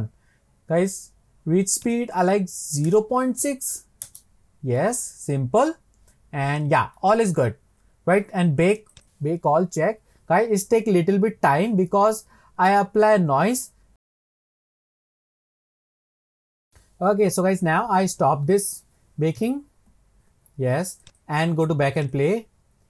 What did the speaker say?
Guys, read speed, I like 0.6. Yes, simple. And yeah, all is good, right? And bake all check. Guys, it take little bit time because I apply noise. Okay, so guys, now I stop this baking. Yes, and go to back and play.